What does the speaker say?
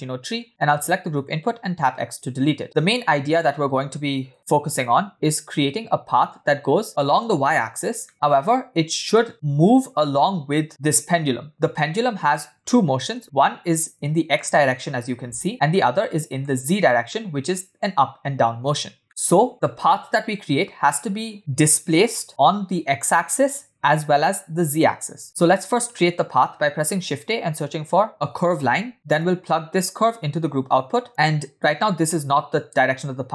node tree, and I'll select the group input and tap X to delete it. The main idea that we're going to be focusing on is creating a path that goes along the y-axis. However, it should move along with this pendulum. The pendulum has two motions. One is in the X direction, as you can see, and the other is in the Z direction, which is an up and down motion. So the path that we create has to be displaced on the X-axis as well as the Z-axis. So let's first create the path by pressing Shift-A and searching for a curve line. Then we'll plug this curve into the group output. And right now, this is not the direction of the path.